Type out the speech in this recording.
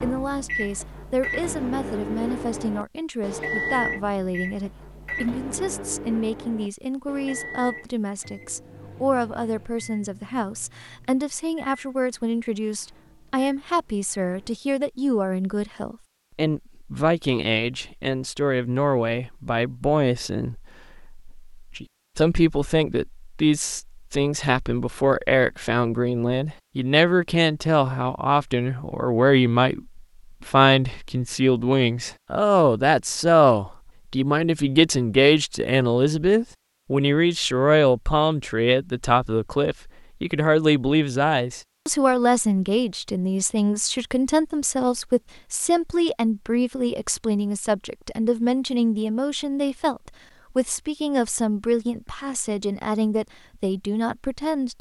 In the last case, there is a method of manifesting our interest without violating it. It consists in making these inquiries of the domestics, or of other persons of the house, and of saying afterwards when introduced, "I am happy, sir, to hear that you are in good health." In Viking Age and Story of Norway by Boyesen, some people think that these things happened before Eric found Greenland. You never can tell how often or where you might find concealed wings. Oh, that's so. Do you mind if he gets engaged to Anne Elizabeth? When he reached a royal palm tree at the top of the cliff, he could hardly believe his eyes. Those who are less engaged in these things should content themselves with simply and briefly explaining a subject and of mentioning the emotion they felt, with speaking of some brilliant passage and adding that they do not pretend